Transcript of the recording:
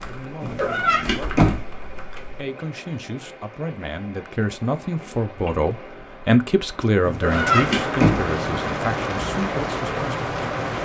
A conscientious, upright man that cares nothing for Bodo and keeps clear of their intrigues, conspiracies, and factions soon gets responsible.